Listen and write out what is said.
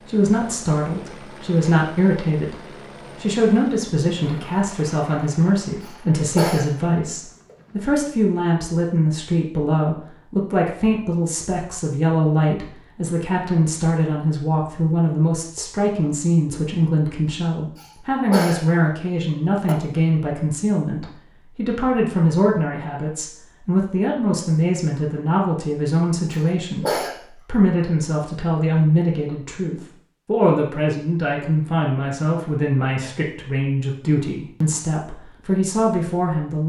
She was not startled. She was not irritated. She showed no disposition to cast herself on his mercy and to seek his advice. The first few lamps lit in the street below looked like faint little specks of yellow light as the captain started on his walk through one of the most striking scenes which England can show. Having on this rare occasion nothing to gain by concealment, he departed from his ordinary habits, and with the utmost amazement at the novelty of his own situation, permitted himself to tell the unmitigated truth. For the present, I confine myself within my strict range of duty and step, for he saw before him the